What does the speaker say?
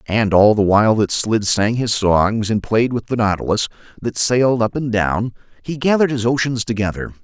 And all the while that Slid sang his songs and played with the Nautilus that sailed up and down, he gathered his oceans together